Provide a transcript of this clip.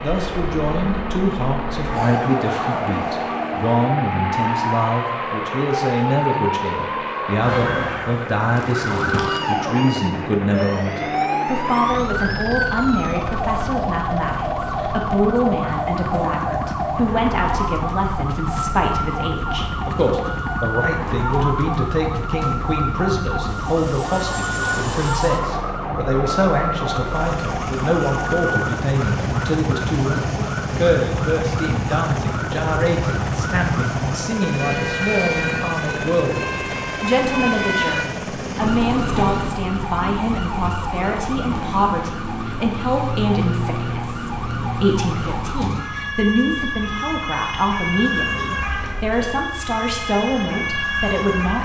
Thus were joined two hearts of widely different beat, one of intense love, which we'll say never could chill, the other of dire dislike, which reason could never alter. Her father was an old unmarried professor of mathematics, a brutal man and a braggart, who went out to give lessons in spite of his age. Of course, the right thing would have been to take the king and queen prisoners and hold them hostages for the princess, but they were so anxious to find her that no one thought of detaining them until it was too late. Curly burst in, dancing, gyrating, and stamping, and singing like a small incarnate whirlwind. Gentlemen of the jury, a man's dog stands by him in prosperity and poverty, in health and in sickness. 1815. The news had been telegraphed off immediately. There are some stars so remote that it would not